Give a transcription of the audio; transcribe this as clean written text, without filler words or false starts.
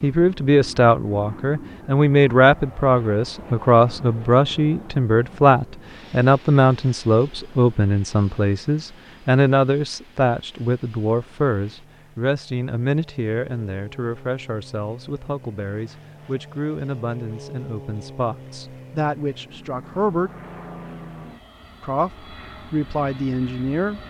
He proved to be a stout walker, and we made rapid progress across a brushy, timbered flat, and up the mountain slopes, open in some places, and in others thatched with dwarf firs, resting a minute here and there to refresh ourselves with huckleberries, which grew in abundance in open spots. That which struck Herbert, Croft, replied the engineer,